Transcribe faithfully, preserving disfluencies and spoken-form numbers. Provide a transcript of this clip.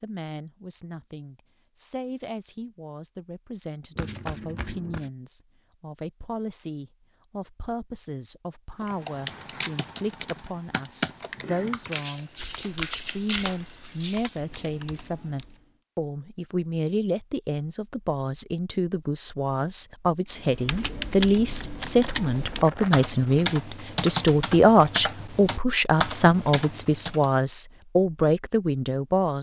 the man was nothing, save as he was the representative of opinions, of a policy, of purposes, of power to inflict upon us those wrongs to which free men never tamely submit. Or, if we merely let the ends of the bars into the voussoirs of its heading, the least settlement of the masonry would distort the arch, or push up some of its voussoirs, or break the window bars.